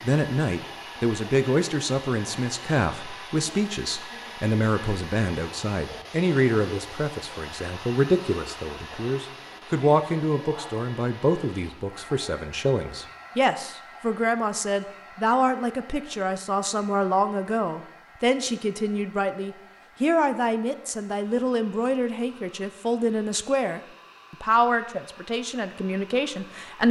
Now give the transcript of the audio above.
Then at night, there was a big oyster supper in Smith's Caf, with speeches, and the Mariposa Band outside. Any reader of this preface, for example, ridiculous though it appears, could walk into a bookstore and buy both of these books for 7 shillings. Yes, for Grandma said, "Thou art like a picture I saw somewhere long ago." Then she continued brightly, "Here are thy mitts and thy little embroidered handkerchief folded in a square. Power, transportation, and communication, and